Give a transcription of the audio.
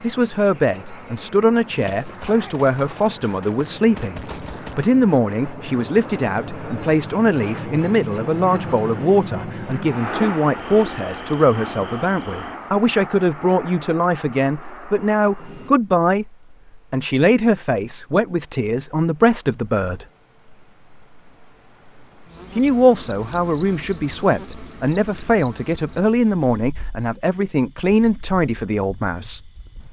This was her bed and stood on a chair close to where her foster mother was sleeping. But in the morning she was lifted out and placed on a leaf in the middle of a large bowl of water and given 2 white horsehairs to row herself about with. I wish I could have brought you to life again, but now, goodbye. And she laid her face, wet with tears, on the breast of the bird. She knew also how a room should be swept, and never failed to get up early in the morning and have everything clean and tidy for the old mouse.